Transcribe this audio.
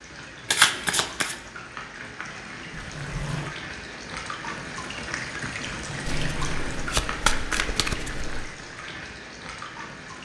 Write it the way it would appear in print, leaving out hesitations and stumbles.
(no speech)